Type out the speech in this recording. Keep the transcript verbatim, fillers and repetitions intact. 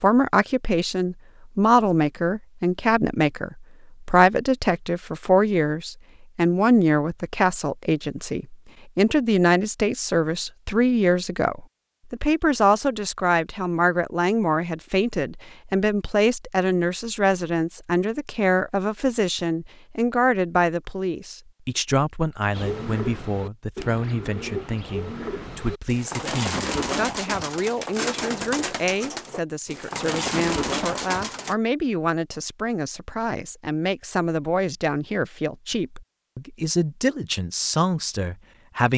former occupation, model maker and cabinet maker, private detective for four years, and one year with the Castle Agency. Entered the United States service three years ago. The papers also described how Margaret Langmore had fainted and been placed at a nurse's residence under the care of a physician and guarded by the police. Each dropped one eyelid when before the throne he ventured thinking 'twould please the king. It's got to have a real Englishman's drink, eh? Said the Secret Service man with a short laugh. Or maybe you wanted to spring a surprise and make some of the boys down here feel cheap. Is a diligent songster, having